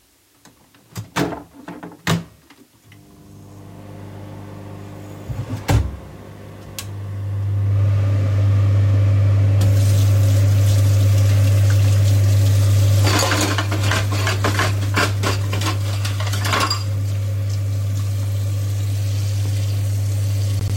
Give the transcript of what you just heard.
(no speech)